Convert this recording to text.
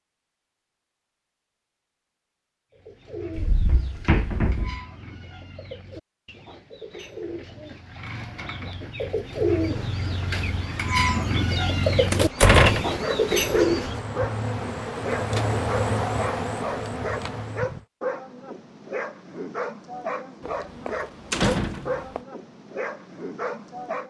(no speech)